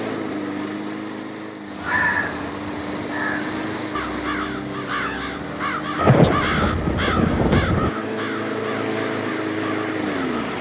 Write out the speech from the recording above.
(no speech)